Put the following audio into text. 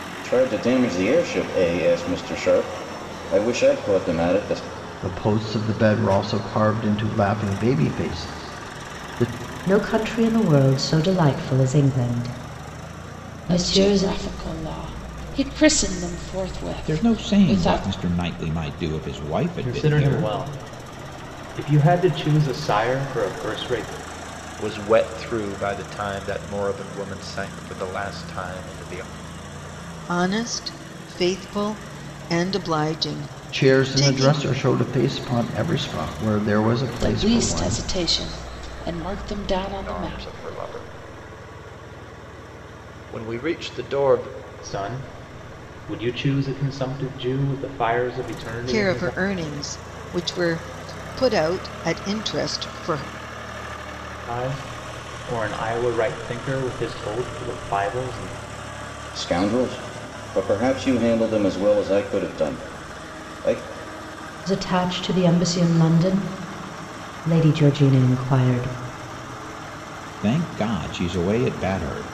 Tried to damage the airship, asked Mr. Sharp. I wish I'd caught them at it. The posts of the bed were also carved into laughing baby faces. No country in the world so delightful as England. Monsieur's ethical law. He christened them forthwith. There's no saying what Mr. Knightley might do if his wife had been here. Consider him well. If you had to choose a sire for a first-rate, was wet through by the time that moribund woman sank for the last time into the honest, faithful, and obliging. Chairs in the dresser showed a face upon every spot where there was a place for one. Least hesitation, and marked them down on the map. When we reached the door of the son, would you choose a consumptive Jew with the fires of eternity? Care of her earnings, which were put out at interest for her. Or an Iowa right thinker with his vote for the Bibles and scoundrels? But perhaps you handled them as well as I could have done. I was attached to the embassy in London? Lady Georgina inquired. Thank God she's away at Bathurst.